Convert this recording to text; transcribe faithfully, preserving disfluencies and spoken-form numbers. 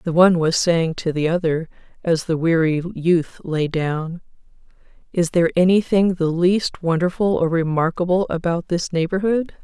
The one was saying to the other, as the weary youth lay down, "Is there anything the least wonderful or remarkable about this neighborhood?"